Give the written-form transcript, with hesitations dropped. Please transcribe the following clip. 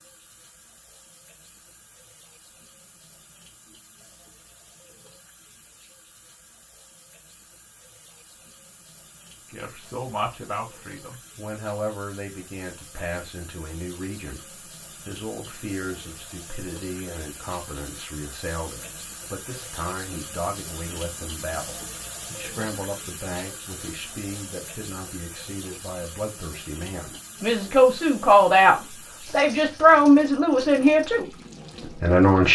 Care so much about freedom. When, however, they began to pass into a new region, his old fears of stupidity and incompetence reassailed him. But this time he doggedly let them babble. He scrambled up the bank with a speed that could not be exceeded by a bloodthirsty man. Mrs. Kosu called out, "They've just thrown Mrs. Lewis in here, too." And an orange